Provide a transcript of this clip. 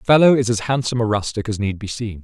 Fellow is as handsome a rustic as need be seen.